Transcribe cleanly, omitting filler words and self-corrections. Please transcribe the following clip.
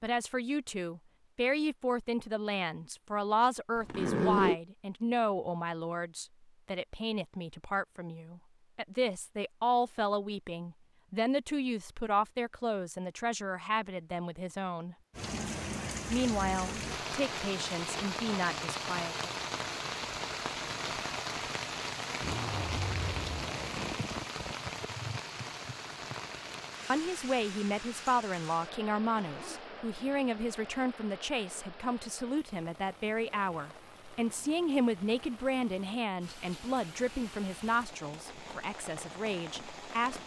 But as for you two, fare ye forth into the lands, for Allah's earth is wide, and know, O my lords, that it paineth me to part from you." At this they all fell a-weeping. Then the two youths put off their clothes, and the treasurer habited them with his own. Meanwhile, take patience and be not disquieted. On his way he met his father-in-law, King Armanos, who, hearing of his return from the chase, had come to salute him at that very hour. And seeing him with naked brand in hand and blood dripping from his nostrils, for excess of rage, asked